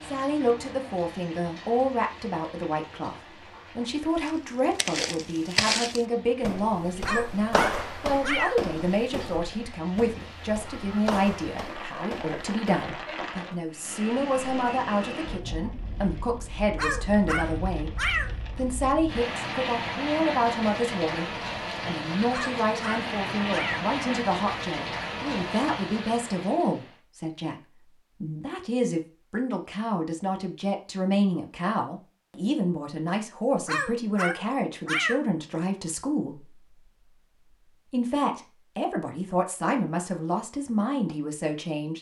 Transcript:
Sally looked at the forefinger, all wrapped about with a white cloth, and she thought how dreadful it would be to have her finger big and long as it looked now. Well, the other day the Major thought he'd come with me, just to give me an idea of how it ought to be done. But no sooner was her mother out of the kitchen, and the cook's head was turned another way, than Sally Hicks forgot all about her mother's warning, and the naughty right-hand forefinger went right into the hot jug. "Oh, that would be best of all," said Jack. "That is, if Brindle Cow does not object to remaining a cow. He even bought a nice horse and pretty willow carriage for the children to drive to school." In fact, everybody thought Simon must have lost his mind, he was so changed.